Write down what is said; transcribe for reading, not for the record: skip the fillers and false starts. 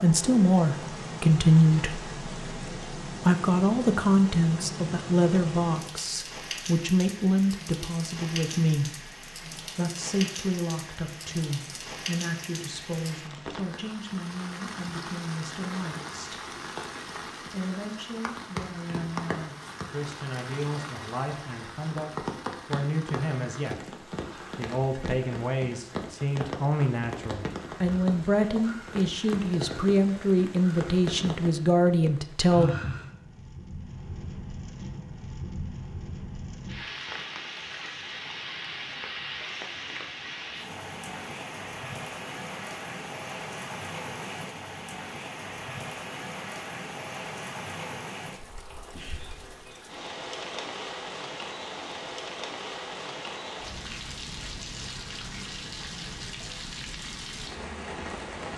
and still more continued. I've got all the contents of that leather box which Maitland deposited with me. That's safely locked up too, and at your disposal. So I changed my name and became Mr. Modest. And eventually, what I am now. Christian ideals of life and conduct were new to him as yet. The old pagan ways seemed only natural. And when Breton issued his peremptory invitation to his guardian to tell